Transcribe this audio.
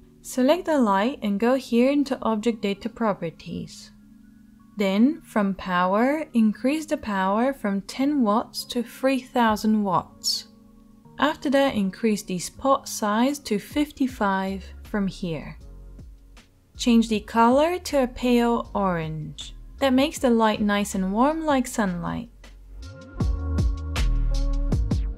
Select the light and go here into Object Data Properties. Then, from Power, increase the power from 10 watts to 3000 watts. After that, increase the spot size to 55 from here. Change the color to a pale orange. That makes the light nice and warm like sunlight.